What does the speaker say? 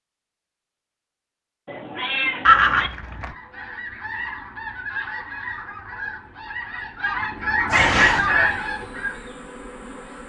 (no speech)